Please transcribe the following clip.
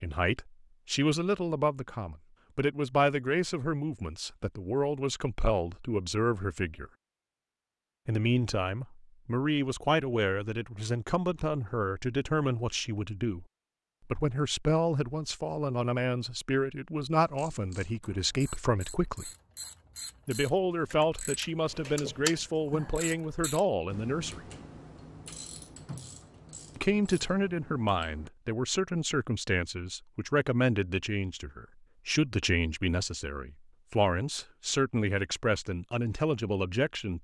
In height, she was a little above the common, but it was by the grace of her movements that the world was compelled to observe her figure. In the meantime, Marie was quite aware that it was incumbent on her to determine what she would do. But when her spell had once fallen on a man's spirit, it was not often that he could escape from it quickly. The beholder felt that she must have been as graceful when playing with her doll in the nursery. It came to turn it in her mind, there were certain circumstances which recommended the change to her, should the change be necessary. Florence certainly had expressed an unintelligible objection